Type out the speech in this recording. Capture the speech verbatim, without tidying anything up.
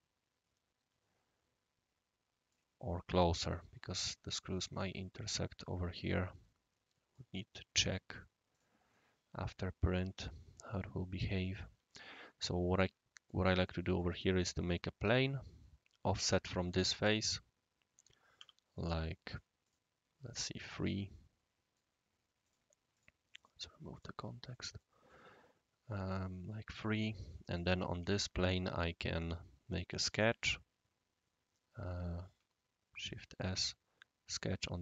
or closer, because the screws might intersect over here. We need to check after print how it will behave. So what I what I like to do over here is to make a plane offset from this face, like, let's see, three. Let's remove the context. Um, like three, and then on this plane I can make a sketch. Uh, Shift S, sketch on